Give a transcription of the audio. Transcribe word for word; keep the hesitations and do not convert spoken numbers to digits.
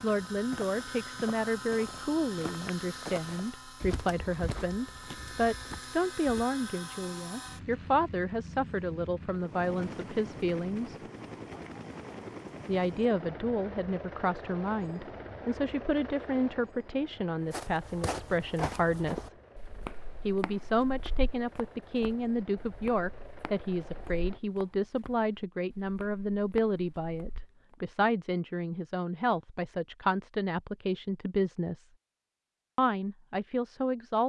Lord Lindor takes the matter very coolly, understand, replied her husband. But don't be alarmed, dear Julia. Your father has suffered a little from the violence of his feelings. The idea of a duel had never crossed her mind, and so she put a different interpretation on this passing expression of hardness. He will be so much taken up with the King and the Duke of York that he is afraid he will disoblige a great number of the nobility by it, besides injuring his own health by such constant application to business. Fine, I feel so exalted